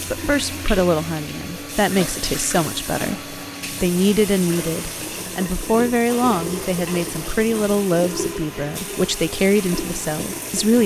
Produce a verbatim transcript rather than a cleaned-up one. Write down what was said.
But first put a little honey in. That makes it taste so much better. They kneaded and kneaded, and before very long they had made some pretty little loaves of bee bread, which they carried into the cell. It was really